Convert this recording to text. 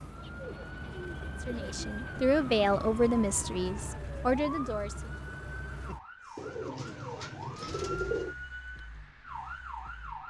Consternation threw a veil over the mysteries. Order the doors to...